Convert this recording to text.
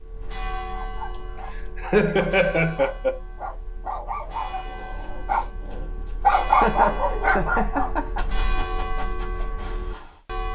(no speech)